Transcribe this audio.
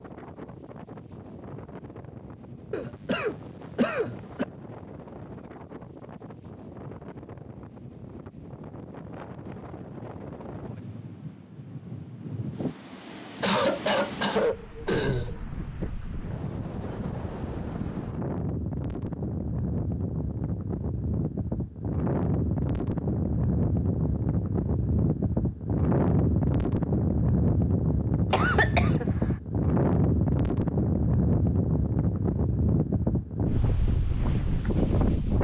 (no speech)